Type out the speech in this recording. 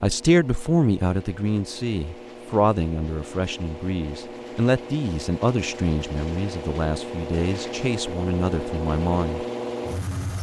I stared before me out at the green sea, frothing under a freshening breeze, and let these and other strange memories of the last few days chase one another through my mind.